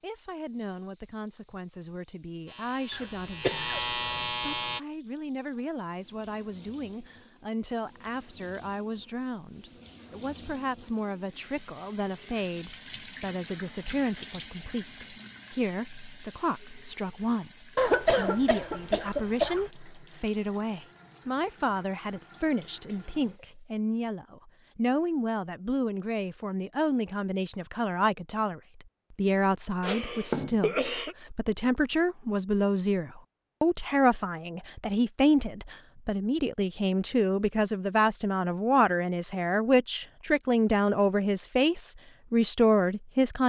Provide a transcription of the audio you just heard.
If I had known what the consequences were to be, I should not have done it. But I really never realized what I was doing until after I was drowned. It was perhaps more of a trickle than a fade, but as a disappearance it was complete. Here, the clock struck 1. Immediately, the apparition faded away. My father had it furnished in pink and yellow, knowing well that blue and gray formed the only combination of color I could tolerate. The air outside was still, but the temperature was below 0. So terrifying that he fainted, but immediately came to because of the vast amount of water in his hair, which, trickling down over his face, restored his consciousness.